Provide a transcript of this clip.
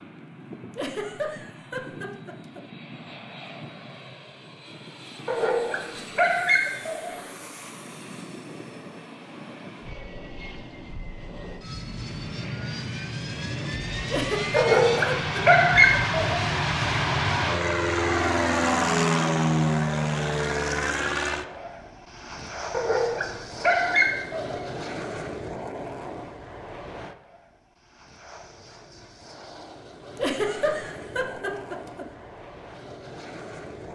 (no speech)